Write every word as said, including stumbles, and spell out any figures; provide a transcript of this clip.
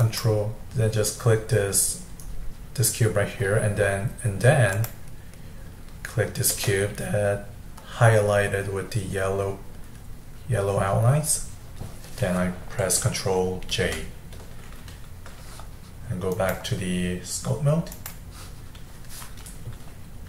control, then just click this this cube right here, and then and then click this cube that highlighted with the yellow yellow outlines. Then I press Control J and go back to the sculpt mode.